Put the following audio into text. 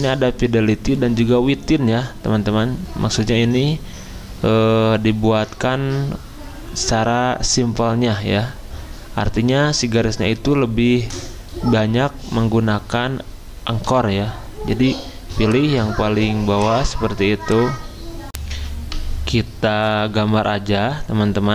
Ini ada fidelity dan juga within ya teman-teman. Maksudnya ini dibuatkan secara simpelnya ya. Artinya si garisnya itu lebih banyak menggunakan angkor ya. Jadi pilih yang paling bawah seperti itu. Kita gambar aja teman-teman.